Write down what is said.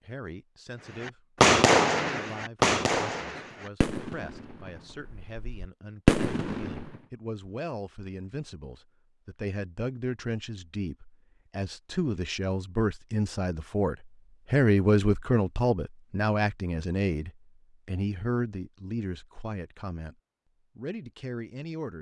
Harry, sensitive, alive, was oppressed by a certain heavy and uncomfortable feeling. It was well for the Invincibles that they had dug their trenches deep, as 2 of the shells burst inside the fort. Harry was with Colonel Talbot, now acting as an aide, and he heard the leader's quiet comment, "Ready to carry any orders